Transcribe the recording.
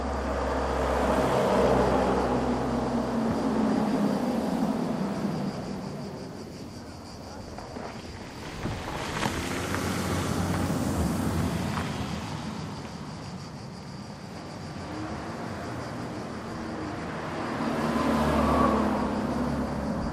(no speech)